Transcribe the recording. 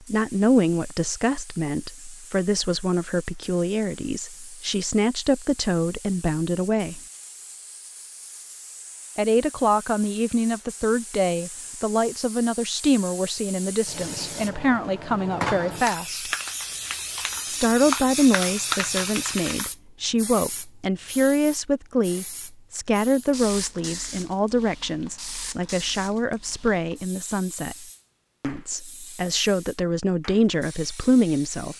Not knowing what disgust meant, for this was one of her peculiarities, she snatched up the toad and bounded away. At 8 o'clock on the evening of the third day, the lights of another steamer were seen in the distance, and apparently coming up very fast. Startled by the noise the servants made, she woke, and furious with glee, scattered the rose leaves in all directions, like a shower of spray in the sunset, as showed that there was no danger of his pluming himself,